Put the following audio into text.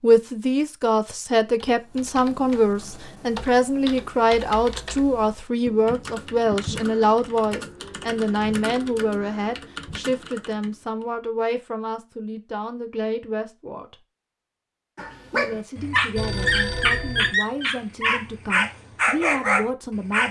With these Goths had the captain some converse, and presently he cried out 2 or 3 words of Welsh in a loud voice, and the 9 men who were ahead shifted them somewhat away from us to lead down the glade westward. We were sitting together and talking of wives and children to come. We had words on the matter.